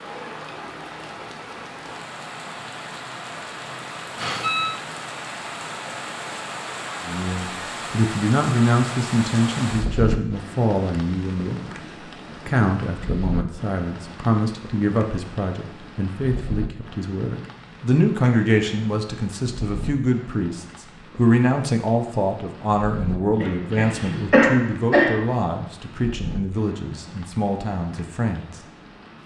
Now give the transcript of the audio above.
If you do not renounce this intention, his judgment will fall on you and will count, after a moment's silence, promised to give up his project and faithfully kept his word. The new congregation was to consist of a few good priests who, renouncing all thought of honor and worldly advancement, were to devote their lives to preaching in the villages and small towns of France.